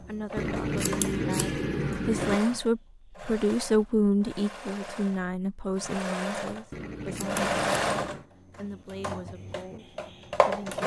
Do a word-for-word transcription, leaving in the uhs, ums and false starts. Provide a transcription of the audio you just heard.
Another problem is that his lance would produce a wound equal to nine opposing lances, and the blade was of gold, giving